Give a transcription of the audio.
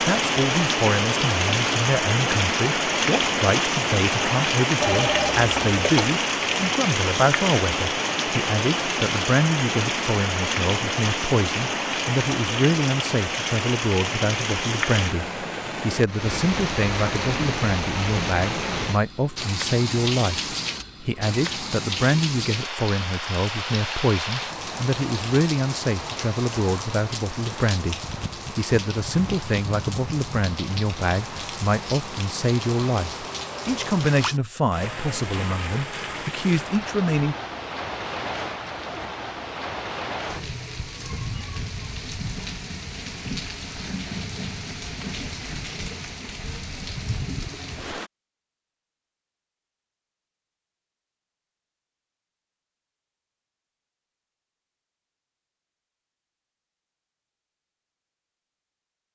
That's all these foreigners demand from their own country. What right have they to come over here, as they do, and grumble about our weather?" He added that the brandy you get at foreign hotels was mere poison, and that it was really unsafe to travel abroad without a bottle of brandy. He said that a simple thing like a bottle of brandy in your bag might often save your life. He added that the brandy you get at foreign hotels was mere poison, and that it was really unsafe to travel abroad without a bottle of brandy. He said that a simple thing like a bottle of brandy in your bag might often save your life. Each combination of 5 possible among them accused each remaining